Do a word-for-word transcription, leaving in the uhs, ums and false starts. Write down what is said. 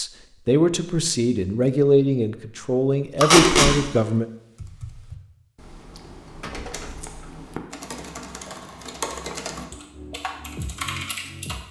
They were to proceed in regulating and controlling every part of government.